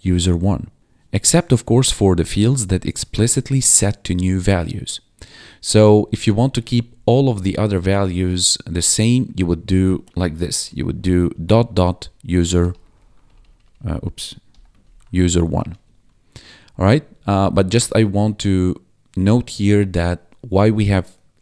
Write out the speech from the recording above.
user 1, except of course for the fields that explicitly set to new values. So if you want to keep all of the other values the same, you would do like this. You would do ... user user 1. All right, but just I want to note here that why we have